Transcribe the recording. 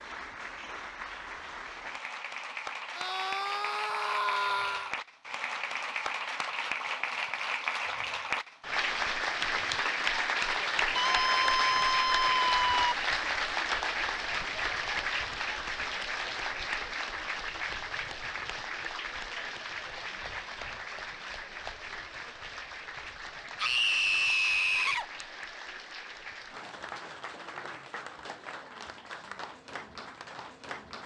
(no speech)